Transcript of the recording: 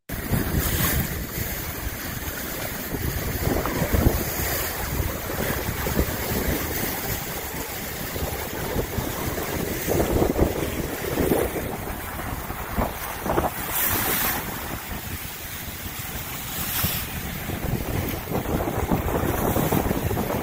(no speech)